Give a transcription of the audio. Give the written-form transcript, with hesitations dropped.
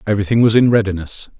Everything was in readiness.